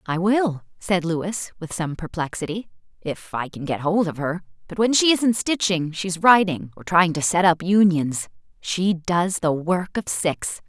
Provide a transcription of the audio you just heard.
"I will," said Louis, with some perplexity, "if I can get hold of her. But when she isn't stitching, she's writing or trying to set up unions. She does the work of 6.